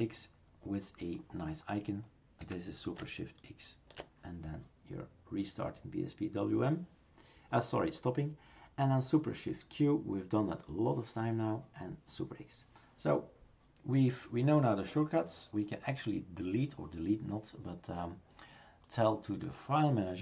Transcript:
X with a nice icon. This is Super Shift X, and then you're restarting BSPWM. Stopping, and then Super Shift Q. We've done that a lot of time now, and Super X. So we know now the shortcuts. We can actually delete, or delete not, but tell to the file manager